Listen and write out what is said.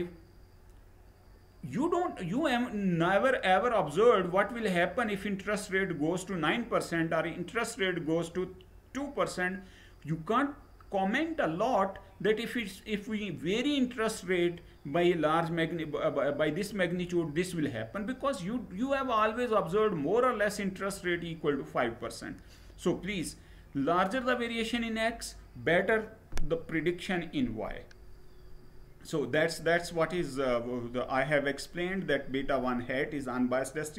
you have never ever observed what will happen if interest rate goes to 9% or interest rate goes to 2%. You can't comment a lot that if we vary interest rate by a large by this magnitude, this will happen, because you have always observed more or less interest rate equal to 5%. So please, larger the variation in X, better the prediction in Y. So that's what is I have explained, that beta 1 hat is unbiased estimate.